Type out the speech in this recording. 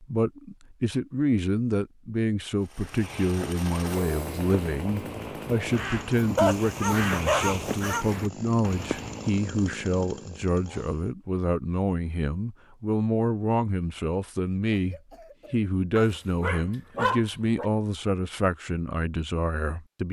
But is it reason that, being so particular in my way of living, I should pretend to recommend myself to the public knowledge? He who shall judge of it without knowing him will more wrong himself than me. He who does know him gives me all the satisfaction I desire. To be